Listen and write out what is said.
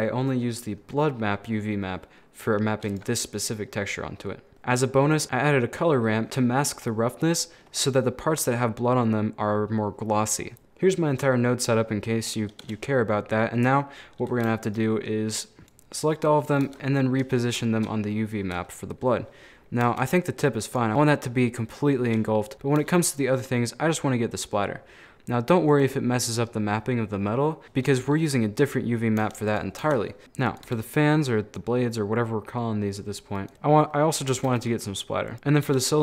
I only use the blood map UV map for mapping this specific texture onto it. As a bonus, I added a color ramp to mask the roughness so that the parts that have blood on them are more glossy. Here's my entire node setup in case you care about that. And now what we're gonna have to do is select all of them and then reposition them on the UV map for the blood. Now, I think the tip is fine. I want that to be completely engulfed, but when it comes to the other things, I just want to get the splatter. Now, don't worry if it messes up the mapping of the metal, because we're using a different UV map for that entirely. Now, for the fans or the blades or whatever we're calling these at this point, I also just wanted to get some splatter. And then for the cylinder,